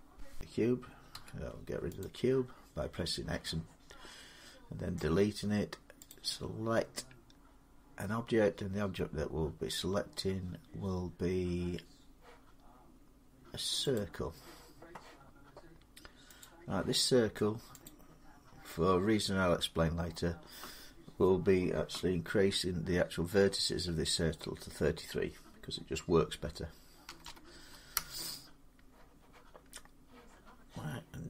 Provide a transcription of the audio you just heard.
The cube, I'll get rid of the cube by pressing X and then deleting it. Select an object, and the object that we'll be selecting will be a circle. Right, this circle, for a reason I'll explain later, will be actually increasing the actual vertices of this circle to 33 because it just works better. Right, and